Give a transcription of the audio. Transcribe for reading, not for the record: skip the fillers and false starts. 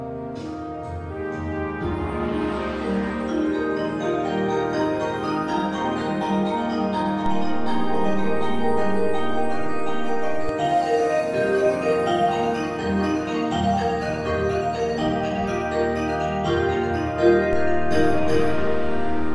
(no speech)